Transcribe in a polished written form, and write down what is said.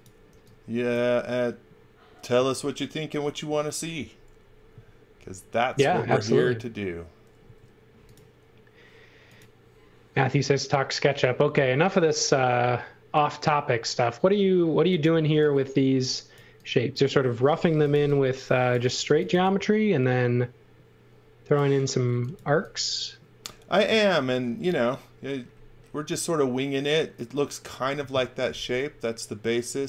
Yeah, tell us what you think and what you want to see, because that's what we're here to do. Matthew says talk SketchUp. Okay, enough of this off-topic stuff. What are you doing here with these shapes? You're sort of roughing them in with just straight geometry and then throwing in some arcs? I am, and you know, we're just sort of winging it. It looks kind of like that shape. That's the basis.